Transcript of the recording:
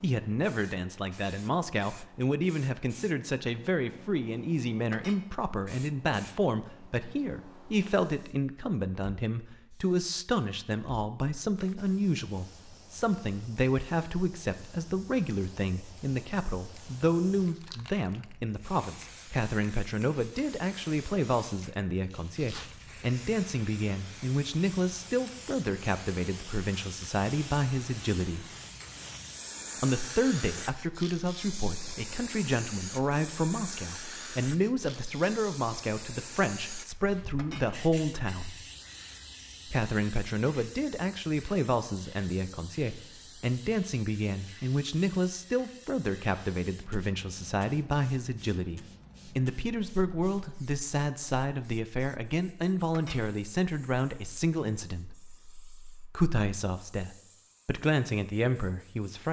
He had never danced like that in Moscow, and would even have considered such a very free and easy manner improper and in bad form, but here he felt it incumbent on him to astonish them all by something unusual, something they would have to accept as the regular thing in the capital, though new to them in the province. Catherine Petrovna did actually play valses and the concierge, and dancing began, in which Nicholas still further captivated the provincial society by his agility. On the third day after Kutuzov's report, a country gentleman arrived from Moscow, and news of the surrender of Moscow to the French spread through the whole town. Catherine Petrovna did actually play valses and the concierge, and dancing began, in which Nicholas still further captivated the provincial society by his agility. In the Petersburg world, this sad side of the affair again involuntarily centered round a single incident: Kutaisov's death. But glancing at the Emperor, he was frightened.